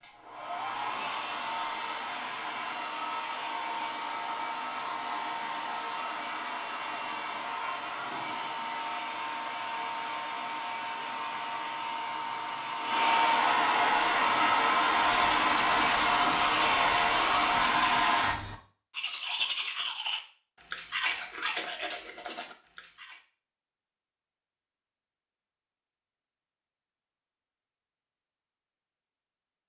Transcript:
(no speech)